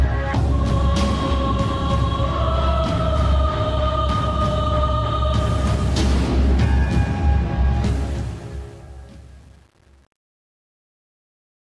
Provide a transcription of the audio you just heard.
(no speech)